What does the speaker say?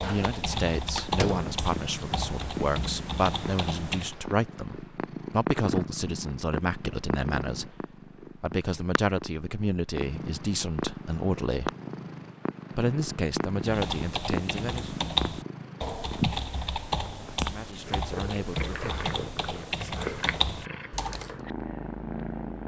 In the United States, no one is punished for this sort of works, but no one is induced to write them. Not because all the citizens are immaculate in their manners, but because the majority of the community is decent and orderly. But in this case, the majority entertains a very... The magistrates are unable to protect them from the behavior of the citizens.